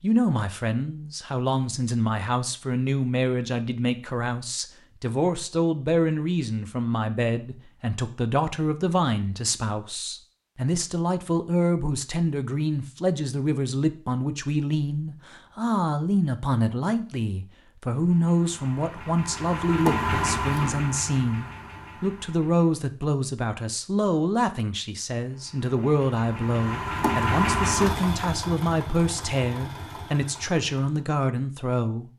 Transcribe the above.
You know, my friends, how long since in my house for a new marriage I did make carouse, divorced old barren Reason from my bed, and took the daughter of the vine to spouse. And this delightful herb whose tender green fledges the river's lip on which we lean, lean upon it lightly, for who knows from what once lovely lip it springs unseen. Look to the rose that blows about us, lo, laughing, she says, into the world I blow, at once the silken tassel of my purse tear, and its treasure on the garden throw.